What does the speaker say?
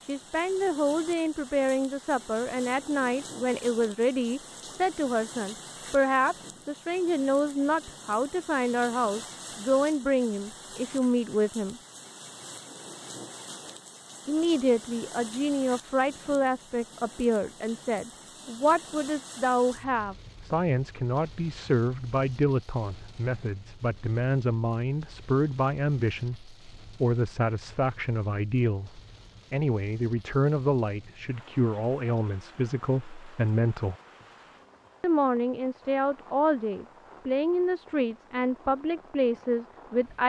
She spent the whole day in preparing the supper, and at night, when it was ready, said to her son, "Perhaps the stranger knows not how to find our house. Go and bring him, if you meet with him." Immediately a genie of frightful aspect appeared and said, "What wouldst thou have?" Science cannot be served by dilettante methods, but demands a mind spurred by ambition or the satisfaction of ideals. Anyway, the return of the light should cure all ailments, physical and mental. In the morning and stay out all day, playing in the streets and public places with